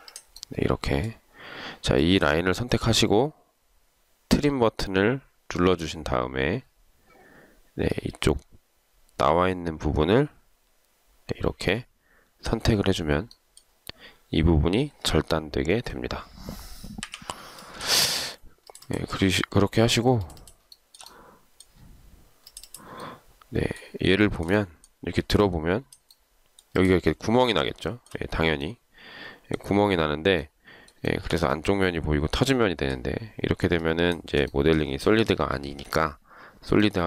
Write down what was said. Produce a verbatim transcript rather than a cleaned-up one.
네, 이렇게. 자, 이 라인을 선택하시고 트림 버튼을 눌러 주신 다음에 네, 이쪽 나와 있는 부분을 네, 이렇게 선택을 해주면 이 부분이 절단되게 됩니다. 네, 그리시, 그렇게 하시고 네, 얘를 보면 이렇게 들어보면 여기가 이렇게 구멍이 나겠죠. 네, 당연히 네, 구멍이 나는데 네, 그래서 안쪽 면이 보이고 터진 면이 되는데 이렇게 되면은 이제 모델링이 솔리드가 아니니까 솔리드